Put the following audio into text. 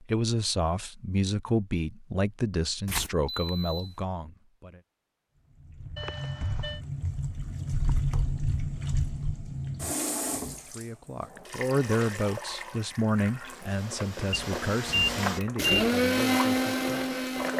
It was a soft, musical beat like the distant stroke of a mellow gong, but it... (3:00 or thereabouts this morning, and some tests with Carson seemed to indicate that